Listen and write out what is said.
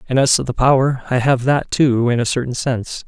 And as to the power, I have that too in a certain sense.